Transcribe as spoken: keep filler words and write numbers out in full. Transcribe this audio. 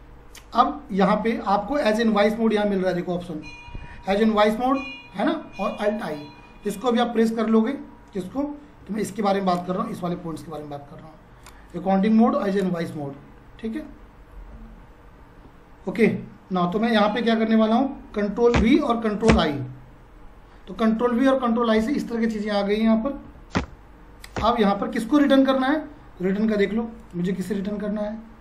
अब यहाँ पे आपको एज इन वॉइस मोड यहाँ मिल रहा है, देखो option as in voice mode है ना, और अल्ट आई, इसको भी आप प्रेस कर लोगे। किसको, तो मैं इसके बारे में बात कर रहा हूँ, इस वाले पॉइंट्स के बारे में बात कर रहा हूँ, recording mode as in voice mode, ठीक है। ओके ना, तो मैं यहाँ पे क्या करने वाला हूँ, कंट्रोल वी और कंट्रोल आई, तो कंट्रोल वी और कंट्रोल आई से इस तरह की चीज़ें आ गई यहाँ पर। अब यहाँ पर किसको रिटर्न करना है, रिटर्न का देख लो, मुझे किसे रिटर्न करना है,